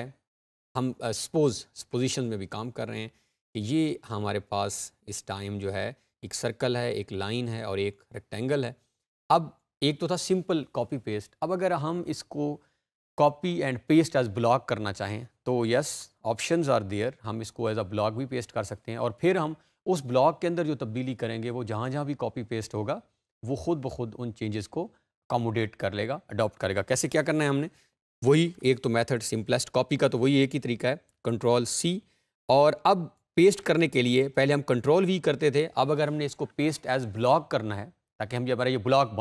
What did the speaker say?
हम सपोजिशन में भी काम कर रहे हैं कि ये हमारे पास इस टाइम जो है एक सर्कल है, एक लाइन है और एक रेक्टेंगल है। अब एक तो था सिंपल कॉपी पेस्ट। अब अगर हम इसको copy and paste H block करना चाहें तो यस, ऑप्शंस आर देयर, हम इसको एज अ ब्लॉक भी पेस्ट कर सकते हैं और फिर हम उस ब्लॉक के अंदर जो तब्दीली करेंगे वो जहाँ जहाँ भी कॉपी पेस्ट होगा वो खुद ब खुद उन चेंजेस को अकोमोडेट कर लेगा, अडॉप्ट करेगा। कैसे क्या करना है हमने, वही एक तो मेथड सिंपलेस्ट कॉपी का तो वही एक ही तरीका है, Ctrl+C। और अब पेस्ट करने के लिए पहले हम Ctrl+V करते थे, अब अगर हमने इसको पेस्ट एज ब्लॉक करना है ताकि हम जब हमारा ये ब्लॉक